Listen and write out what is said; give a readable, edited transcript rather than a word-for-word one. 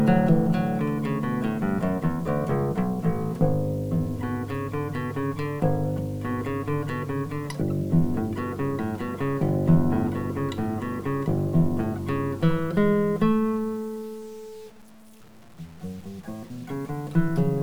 (no speech)